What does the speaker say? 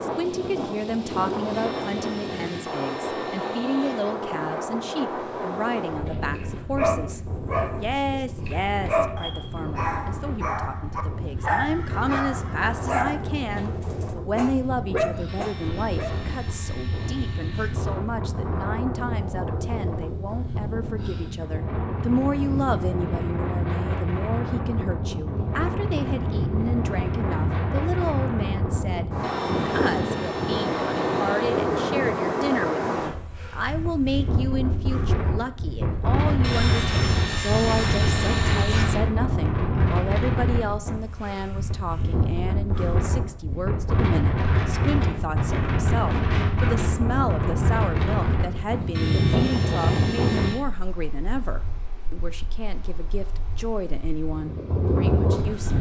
Squinty could hear them talking about hunting the hen's eggs, and feeding the little calves and sheep, and riding on the backs of horses. "Yes, yes!" cried the farmer, as though he were talking to the pigs. "I'm coming as fast as I can." But when they love each other better than life, it cuts so deep and hurts so much that 9 times out of 10 they won't ever forgive each other. The more you love anybody, Nora May, the more he can hurt you. After they had eaten and drank enough, the little old man said, "Because you have been kind-hearted and shared your dinner with me, I will make you in future lucky in all you undertake." So I just sat tight and said nothing, while everybody else in the clan was talking Anne and Gil 60 words to the minute. Squinty thought so himself, for the smell of the sour milk that had been in the feeding trough made him more hungry than ever. Where she can't give a gift of joy to anyone, there ain't much use in